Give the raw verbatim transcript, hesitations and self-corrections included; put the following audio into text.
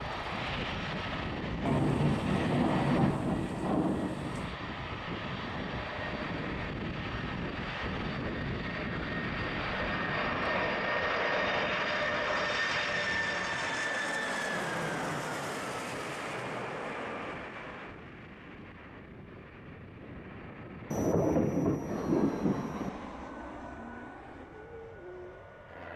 (no speech)